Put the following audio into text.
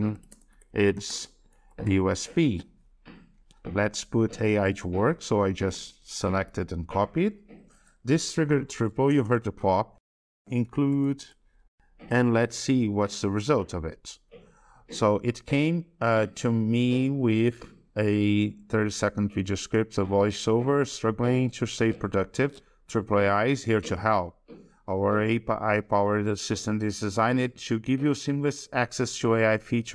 it's USB. Let's put AI to work. So I just select it and copy it. This triggered triple, you heard the pop, include, and let's see what's the result of it. So it came to me with a 30-second video script, a voiceover, struggling to stay productive. Triple AI is here to help. Our AI-powered assistant is designed to give you seamless access to AI features.